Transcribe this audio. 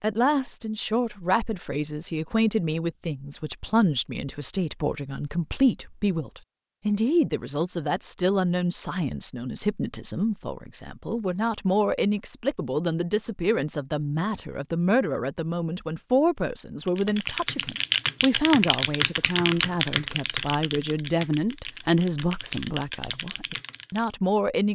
At last, in short, rapid phrases, he acquainted me with things which plunged me into a state bordering on complete bewilderment. Indeed, the results of that still unknown science known as hypnotism, for example, were not more inexplicable than the disappearance of the matter of the murderer at the moment when 4 persons were within touch of him. We found our way to the Crown Tavern kept by Richard Devenant and his buxom black-eyed wife. Not more